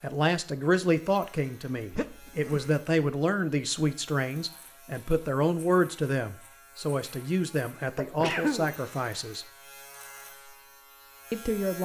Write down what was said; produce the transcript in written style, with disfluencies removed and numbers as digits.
At last a grisly thought came to me. It was that they would learn these sweet strains and put their own words to them, so as to use them at the awful sacrifices. Through your